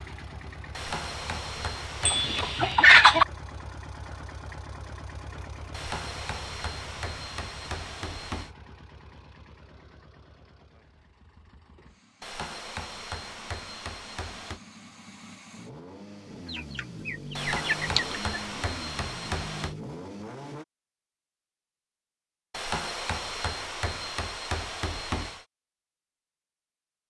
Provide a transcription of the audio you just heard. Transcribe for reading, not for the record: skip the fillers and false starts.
(no speech)